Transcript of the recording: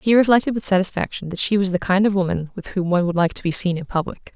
He reflected with satisfaction that she was the kind of woman with whom one would like to be seen in public.